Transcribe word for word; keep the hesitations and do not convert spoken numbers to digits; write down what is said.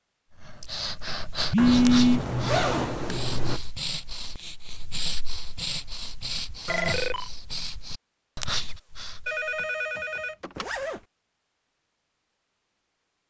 (no speech)